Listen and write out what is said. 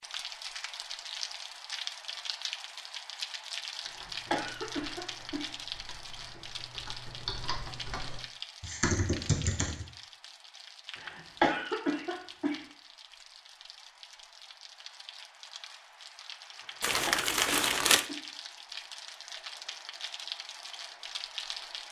(no speech)